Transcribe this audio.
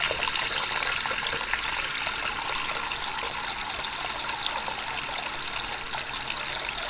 (no speech)